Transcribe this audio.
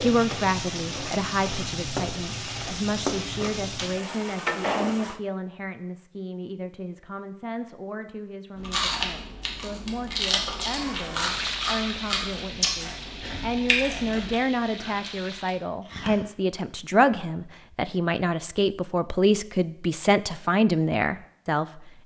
He worked rapidly, at a high pitch of excitement, as much through sheer desperation as through any appeal inherent in the scheme, either to his common sense or to his romantic feelings. Both Morpheus and the Baron are incompetent witnesses, and your listener dare not attack your recital. Hence the attempt to drug him, that he might not escape before police could be sent to find him there.